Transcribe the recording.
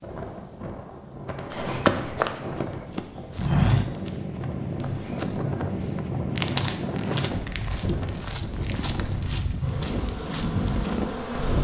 (no speech)